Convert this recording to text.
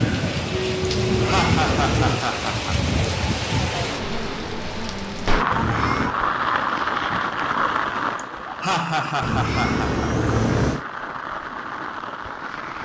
(no speech)